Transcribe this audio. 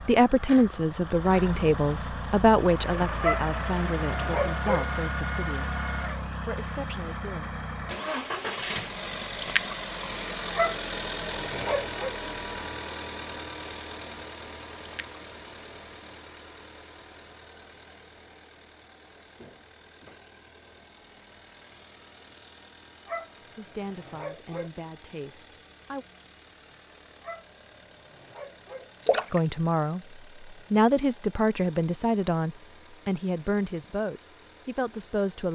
The appurtenances of the writing tables, about which Alexey Alexandrovitch was himself very fastidious, were exceptionally good. This was dandified and in bad taste. Going tomorrow. Now that his departure had been decided on, and he had burned his boats, he felt disposed to